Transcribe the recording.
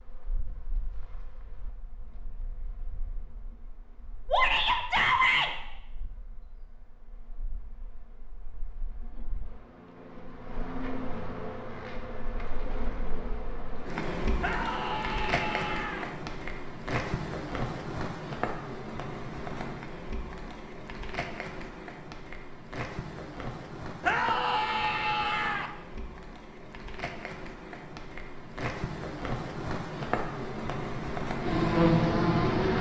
What are you doing?